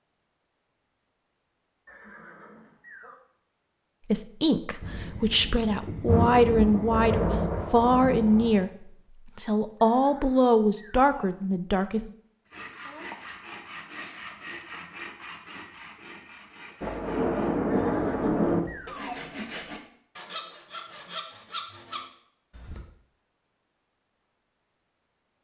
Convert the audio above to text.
is ink, which spread out wider and wider, far and near, till all below was darker than the darkest.